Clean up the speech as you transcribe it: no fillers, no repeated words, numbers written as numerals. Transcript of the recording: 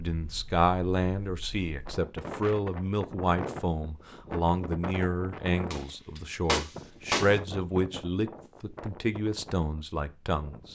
in sky, land, or sea except a frill of milk-white foam along the nearer angles of the shore, shreds of which licked the contiguous stones like tongues.